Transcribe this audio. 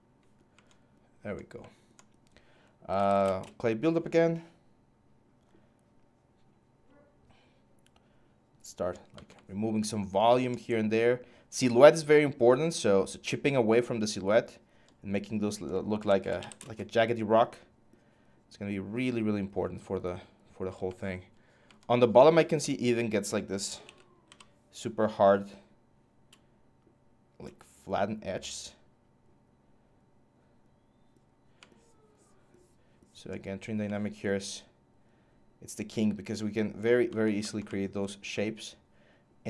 There we go. Clay buildup again. Start like removing some volume here and there. Silhouette is very important, so chipping away from the silhouette and making those look like a jaggedy rock. It's gonna be really, really important for the whole thing. On the bottom, I can see Eden gets like this super hard, like flattened edges. So again, Trin Dynamic here is, it's the king because we can very, very easily create those shapes.